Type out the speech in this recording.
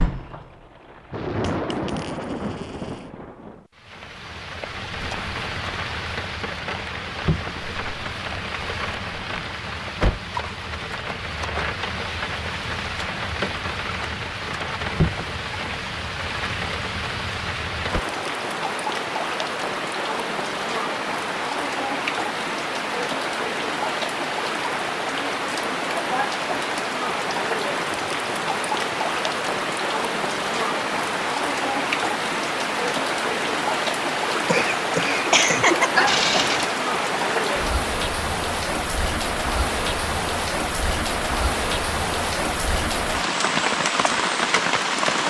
(no speech)